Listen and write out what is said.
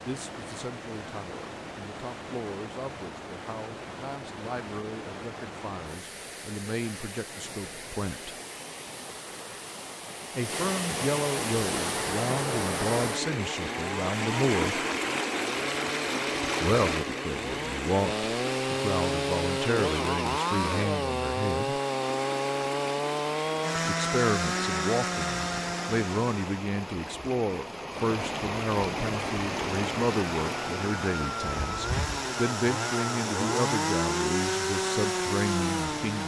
This was the central tower, in the top floors of which were housed a vast library of record files and the main projectoscope plant. A firm yellow road wound in a broad semicircle round the moor. "Well, little critter, you walk," the crowd involuntarily laying his free hand on her head. Experiments in walking. Later on he began to explore, first the narrow passage where his mother worked at her daily task, then venturing into the other galleries, the subterranean kingdom